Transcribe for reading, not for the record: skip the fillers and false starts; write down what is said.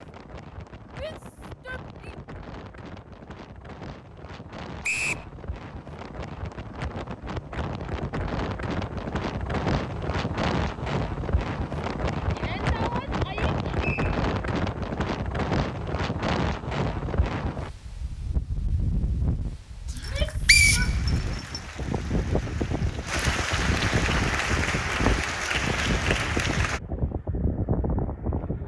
(no speech)